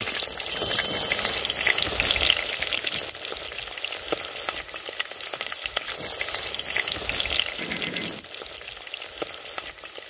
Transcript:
(no speech)